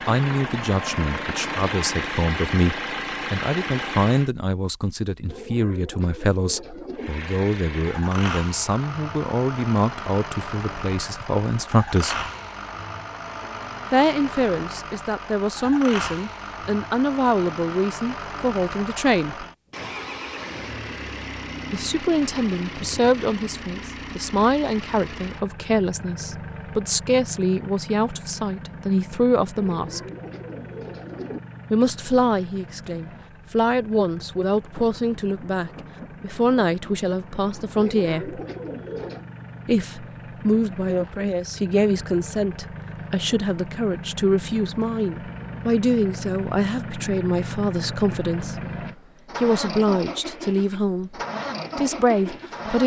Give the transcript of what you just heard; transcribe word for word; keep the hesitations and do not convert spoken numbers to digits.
I knew the judgment which others had formed of me, and I did not find that I was considered inferior to my fellows, although there were among them some who were already marked out to fill the places of our instructors. Their inference is that there was some reason, an unavowable reason, for halting the train. The superintendent preserved on his face the smile and character of carelessness, but scarcely was he out of sight than he threw off the mask. "We must fly," he exclaimed, "fly at once, without pausing to look back. Before night we shall have passed the frontier." If, moved by your prayers, he gave his consent, I should have the courage to refuse mine. By doing so I have betrayed my father's confidence. He was obliged to leave home. 'Tis brave, but